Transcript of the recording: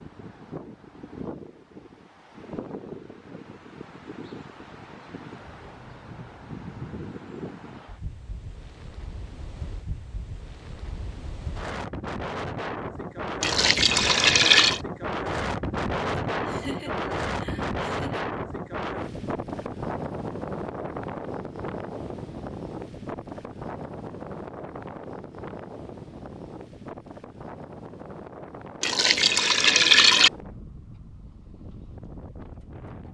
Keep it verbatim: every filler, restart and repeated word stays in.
(no speech)